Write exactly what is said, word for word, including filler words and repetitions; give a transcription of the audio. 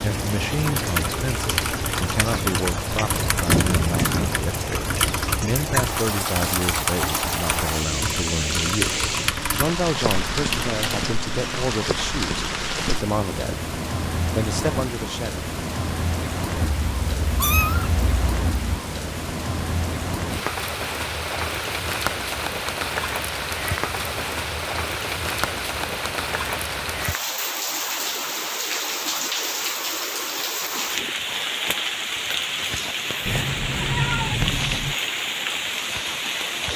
If the machines are expensive and cannot be worked properly by men not highly educated, men past thirty-five years of age have not been allowed to learn their use. Jean Valjean first had them to get hold of his shoes, put them on again, then to step under the shadow.